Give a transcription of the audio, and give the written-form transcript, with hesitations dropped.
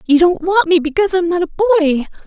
You don't want me because I'm not a boy.